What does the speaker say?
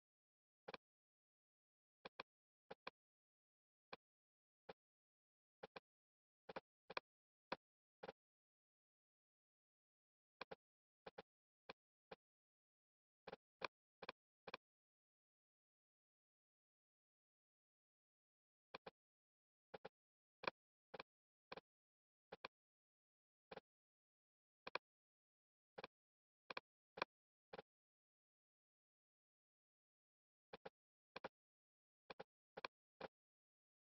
(no speech)